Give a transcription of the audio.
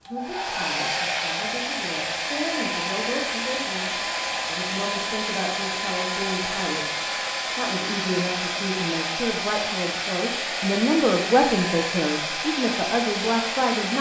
Well, that's incredible to hear. Amazing. Well, well congratulations. I think the mum would think about these fellows being pirates. That was easy enough to see from their kid white-colored clothes and the number of weapons they carried, even if the ugly black flag is not